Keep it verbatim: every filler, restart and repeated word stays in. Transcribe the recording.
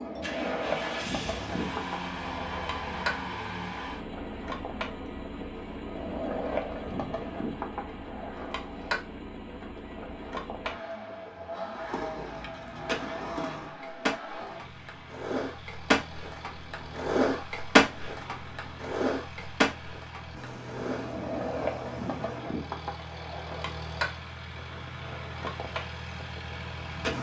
(no speech)